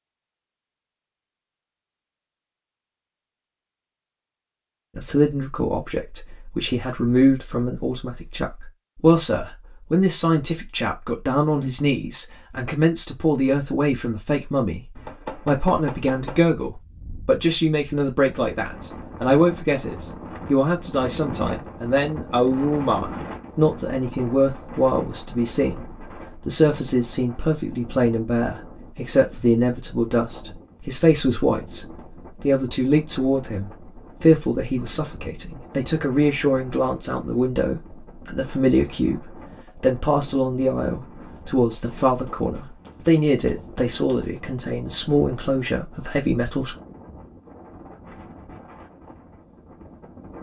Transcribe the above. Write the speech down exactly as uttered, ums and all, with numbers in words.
a cylindrical object which he had removed from an automatic chuck. Well, sir, when this scientific chap got down on his knees and commenced to pour the earth away from the fake mummy, my partner began to gurgle. But just you make another break like that, and I won't forget it. He will have to die sometime, and then, oh mama. Not that anything worthwhile was to be seen. The surfaces seemed perfectly plain and bare, except for the inevitable dust. His face was white. The other two leaped toward him, fearful that he was suffocating. They took a reassuring glance out the window at the familiar cube, then passed along the aisle towards the farther corner. As they neared it, they saw that it contained a small enclosure of heavy metal